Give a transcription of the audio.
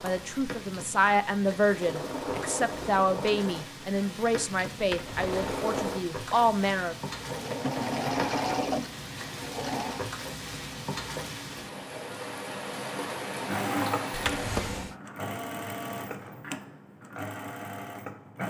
by the truth of the Messiah and the Virgin, except thou obey me and embrace my faith, I will torture thee with all manner of...